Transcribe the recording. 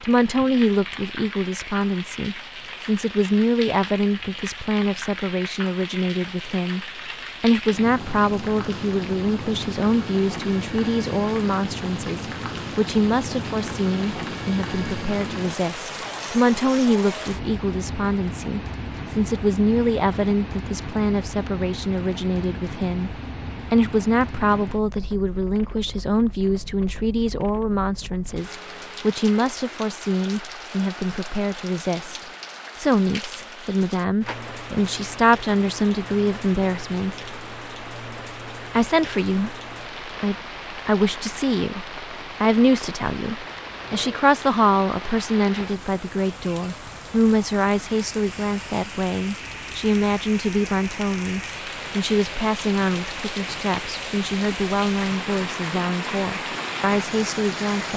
To Montoni he looked with equal despondency, since it was nearly evident that this plan of separation originated with him, and it was not probable that he would relinquish his own views to entreaties or remonstrances, which he must have foreseen, and have been prepared to resist. To Montoni he looked with equal despondency, since it was nearly evident that this plan of separation originated with him, and it was not probable that he would relinquish his own views to entreaties or remonstrances, which he must have foreseen, and have been prepared to resist. "So, niece," said Madame, when she stopped under some degree of embarrassment, "I sent for you. I wish to see you. I have news to tell you." As she crossed the hall, a person entered it by the great door, whom, as her eyes hastily glanced that way, she imagined to be Montoni, and she was passing on with quicker steps, when she heard the well-known voice of Valancourt. Her eyes hastily glanced